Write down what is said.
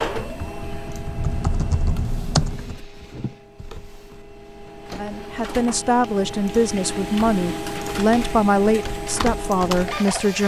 And had been established in business with money lent by my late stepfather, Mr. Jones.